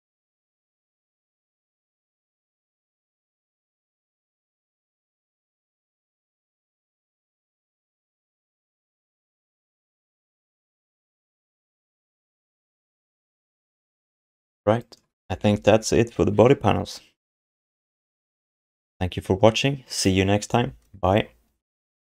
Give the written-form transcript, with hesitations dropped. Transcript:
Right, I think that's it for the body panels. Thank you for watching. See you next time. Bye.